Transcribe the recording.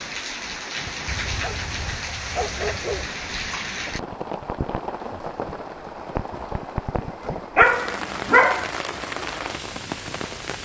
(no speech)